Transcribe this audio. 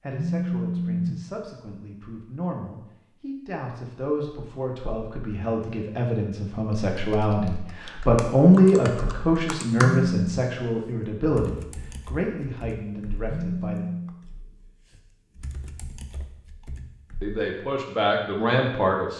Had his sexual experiences subsequently proved normal, he doubts if those before 12 could be held to give evidence of homosexuality, but only of precocious nervous and sexual irritability, greatly heightened and directed by them. They pushed back the rampart of